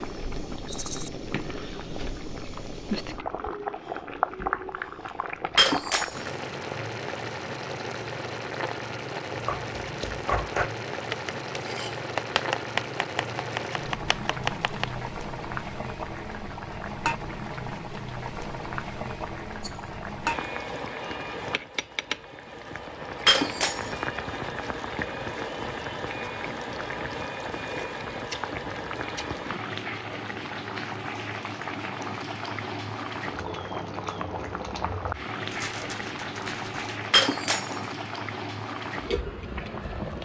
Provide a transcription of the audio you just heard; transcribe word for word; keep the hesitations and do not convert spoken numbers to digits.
(no speech)